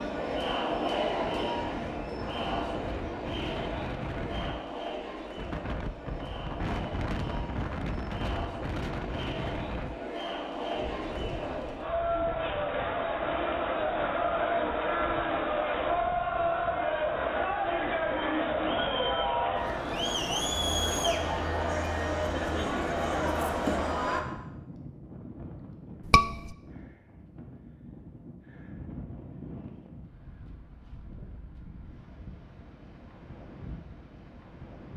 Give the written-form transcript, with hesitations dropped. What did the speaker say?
(no speech)